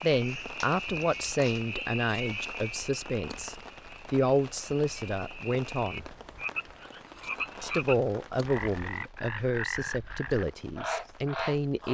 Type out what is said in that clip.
Then, after what seemed an age of suspense, the old solicitor went on. Most of all of a woman of her susceptibilities and keen